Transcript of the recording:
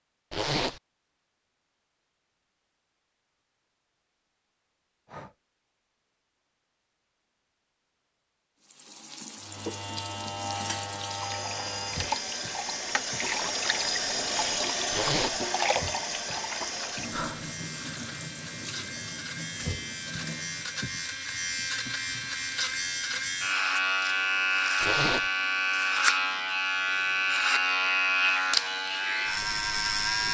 (no speech)